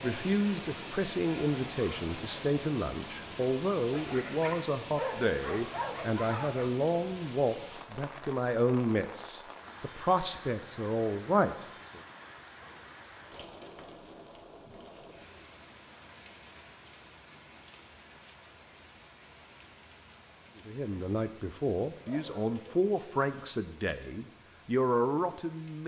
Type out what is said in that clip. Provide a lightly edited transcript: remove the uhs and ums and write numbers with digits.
refused a pressing invitation to stay to lunch, although it was a hot day and I had a long walk back to my own mess. The prospects are all right. To him the night before. Is on 4 francs a day, you're a rotten